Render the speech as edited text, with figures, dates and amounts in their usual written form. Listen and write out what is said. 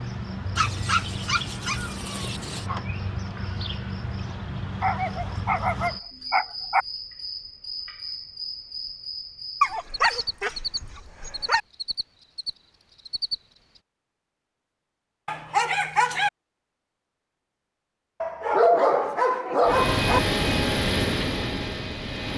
(no speech)